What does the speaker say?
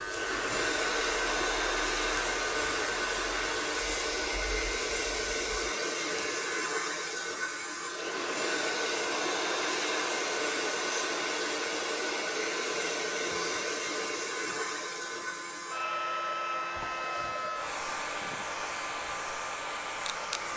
(no speech)